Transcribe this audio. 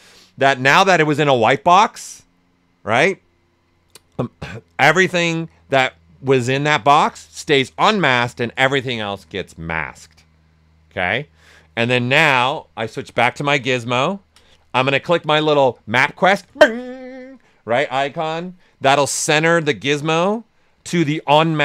that now that it was in a white box, right? Everything that was in that box stays unmasked and everything else gets masked. Okay? And then now I switch back to my gizmo. I'm going to click my little MapQuest, right, icon. That'll center the gizmo to the unmasked